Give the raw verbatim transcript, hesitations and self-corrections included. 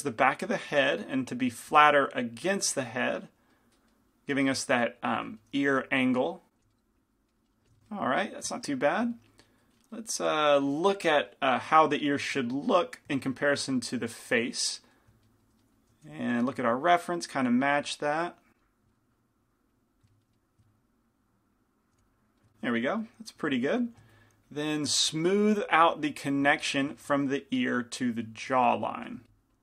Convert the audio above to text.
the back of the head and to be flatter against the head, giving us that um, ear angle. All right, that's not too bad. Let's uh, look at uh, how the ear should look in comparison to the face. And look at our reference, kind of match that. There we go, that's pretty good. Then smooth out the connection from the ear to the jawline.